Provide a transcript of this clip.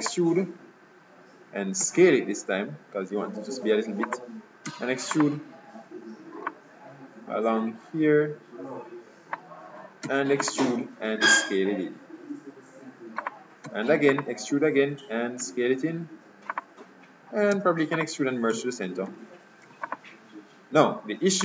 extrude and scale it this time because you want to just be a little bit, and extrude along here and extrude and scale it in, and again extrude again and scale it in, and probably can extrude and merge to the center. Now the issue